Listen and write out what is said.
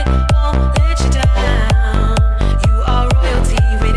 (no speech)